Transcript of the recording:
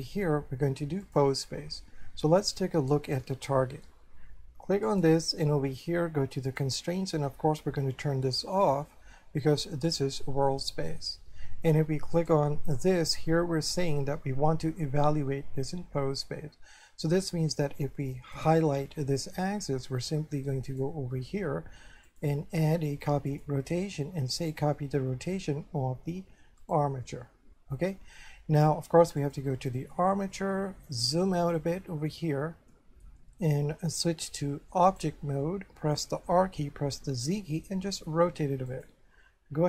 Here we're going to do pose space. So let's take a look at the target. Click on this, and over here go to the constraints, and of course we're going to turn this off because this is world space. And if we click on this here, we're saying that we want to evaluate this in pose space. So this means that if we highlight this axis, we're simply going to go over here and add a copy rotation and say copy the rotation of the armature. Okay, now of course we have to go to the armature, zoom out a bit over here, and switch to object mode, press the R key, press the Z key, and just rotate it a bit.